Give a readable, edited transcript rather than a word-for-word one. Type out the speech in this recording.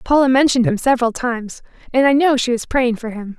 Paula mentioned him several times, and I know she was praying for him.